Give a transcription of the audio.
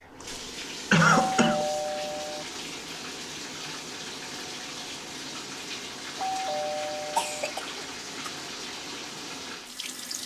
(no speech)